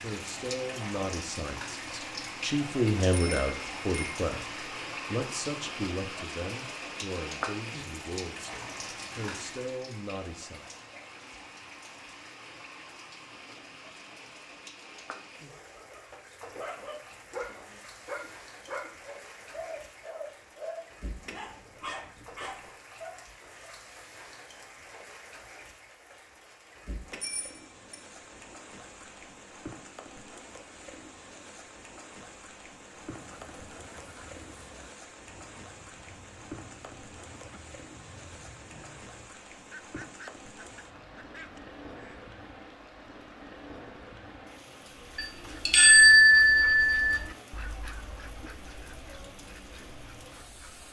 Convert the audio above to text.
Still not a scientist, chiefly hammered out for the crown. Let such be left to them who are engaged in the world. Still not a scientist.